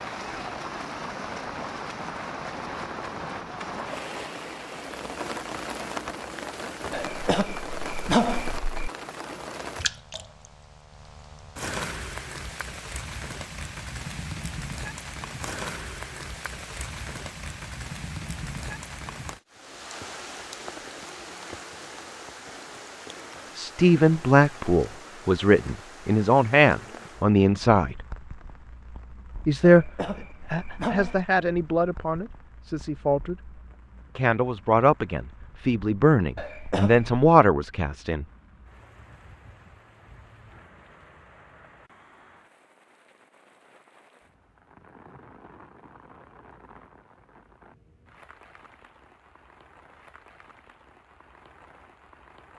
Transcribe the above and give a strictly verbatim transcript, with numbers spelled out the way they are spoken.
Stephen Blackpool was written in his own hand on the inside. Is there... has the hat any blood upon it? Sissy faltered. Candle was brought up again, feebly burning, and then some water was cast in.